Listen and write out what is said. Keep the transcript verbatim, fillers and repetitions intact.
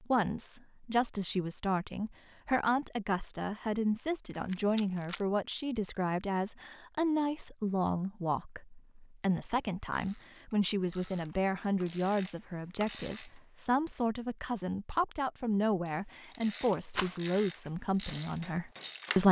Once, just as she was starting, her Aunt Augusta had insisted on joining her for what she described as a nice long walk. And the second time, when she was within a bare hundred yards of her objective, some sort of a cousin popped out from nowhere and forced his loathsome company on her. It was like